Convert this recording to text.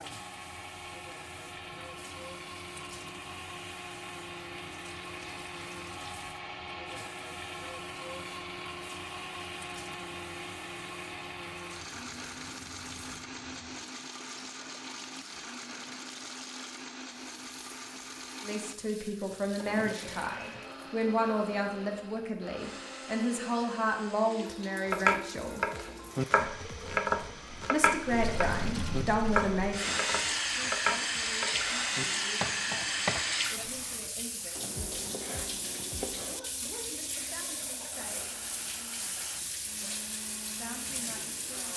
At least 2 people from the marriage tie, when one or the other lived wickedly, and his whole heart longed to marry Rachel. Mr. Gradgrind, dumb with amazement.